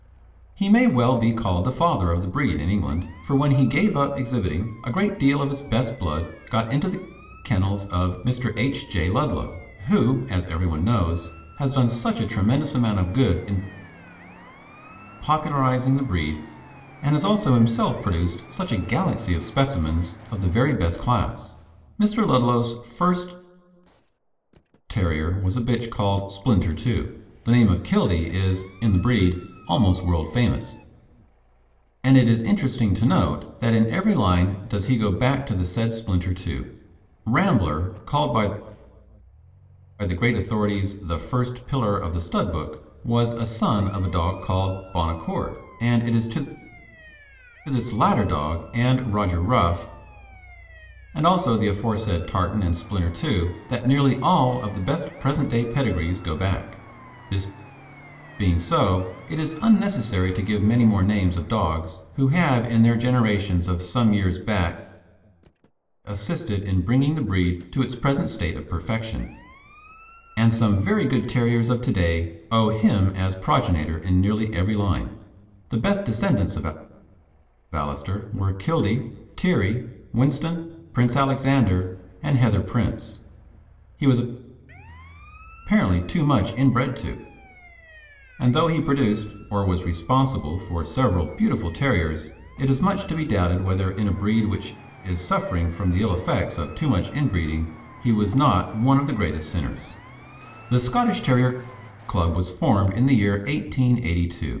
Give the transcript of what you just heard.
He may well be called the father of the breed in England, for when he gave up exhibiting, a great deal of his best blood got into the kennels of Mr. H.J. Ludlow, who, as everyone knows, has done such a tremendous amount of good in popularizing the breed, and has also himself produced such a galaxy of specimens of the very best class. Mr. Ludlow's first terrier was a bitch called Splinter II. The name of Kilty is, in the breed, almost world famous. And it is interesting to note that in every line does he go back to the said Splinter II. Rambler, called by the great authorities the first pillar of the stud book, was a son of a dog called Bon Accord, and it is to this latter dog and Roger Ruff, and also the aforesaid Tartan and Splinter II, that nearly all of the best present-day pedigrees go back. This being so, it is unnecessary to give many more names of dogs who have in their generations of some years back assisted in bringing the breed to its present state of perfection. And some very good terriers of today owe him as progenitor in nearly every line. The best descendants of Alistair were Kilty, Thierry, Winston, Prince Alexander, and Heather Prince. He was apparently too much inbred to. And though he produced, or was responsible for several beautiful terriers, it is much to be doubted whether in a breed which is suffering from the ill effects of too much inbreeding, he was not one of the greatest sinners. The Scottish Terrier Club was formed in the year 1882.